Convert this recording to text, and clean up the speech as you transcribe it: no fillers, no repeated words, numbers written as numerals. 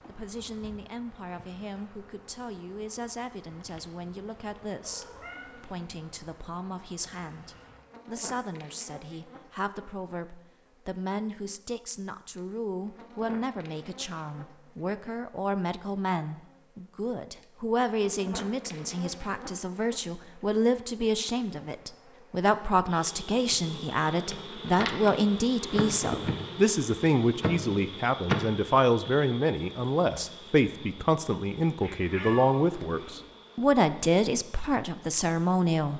The position in the empire of him who could tell you is as evident as when you look at this," pointing to the palm of his hand. "The Southerners," said he, "have the proverb, 'The man who sticks not to rule will never make a charm, worker or medical man.' Good! Whoever is intermittent in his practice of virtue will live to be ashamed of it. Without prognostication," he added, "that will indeed be so." This is a thing which easily happens and defiles very many, unless faith be constantly inculcated along with works. "What I did is part of the ceremonial,"